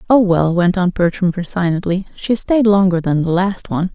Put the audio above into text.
"Oh well," went on Bertram resignedly, "she stayed longer than the last one."